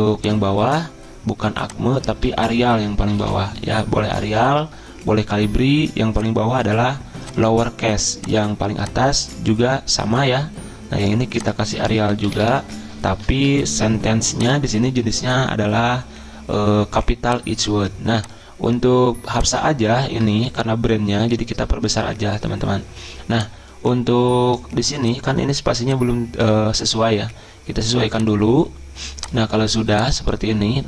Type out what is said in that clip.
Untuk yang bawah bukan Acme tapi Arial yang paling bawah ya, boleh Arial, boleh Calibri. Yang paling bawah adalah lowercase, yang paling atas juga sama ya. Nah yang ini kita kasih Arial juga, tapi sentence-nya di sini jenisnya adalah capital each word. Nah untuk Hafsa aja ini karena brandnya, jadi kita perbesar aja teman-teman. Nah untuk di sini kan ini spasinya belum sesuai ya, kita sesuaikan dulu. Nah kalau sudah seperti ini